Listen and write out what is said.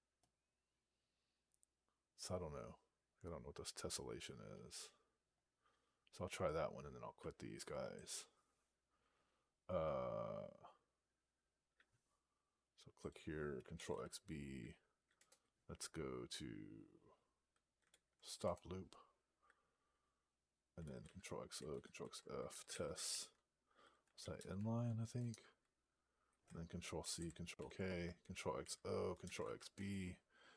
So I don't know. I don't know what this tessellation is. So I'll try that one and then I'll quit these guys. So click here, Control XB. Let's go to stop loop. And then Control XO, Control XF, test. Is that inline, I think? And then Control C, Control K, Control XO, Control XB.